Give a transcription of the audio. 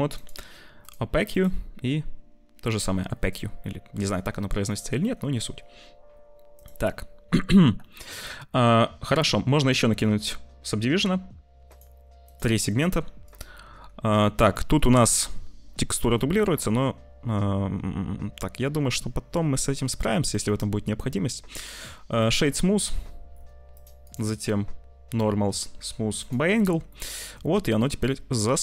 Вот, OPEQ и то же самое OPEQ. Или не знаю, так оно произносится или нет, но не суть. Так. Хорошо, можно еще накинуть Subdivision. 3 сегмента. Так, тут у нас текстура дублируется, но... так, я думаю, что потом мы с этим справимся, если в этом будет необходимость. Shade Smooth. Затем Normals Smooth by Angle. Вот, и оно теперь